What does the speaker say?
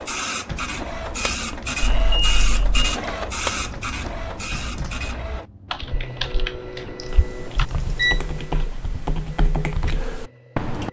(no speech)